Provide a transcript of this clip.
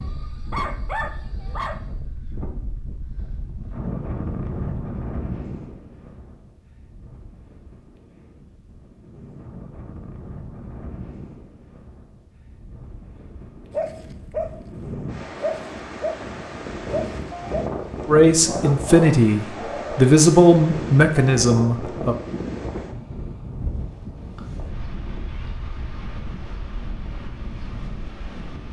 Race Infinity, the visible mechanism of